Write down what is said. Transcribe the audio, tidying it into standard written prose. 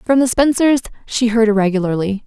From the Spencers, she heard irregularly.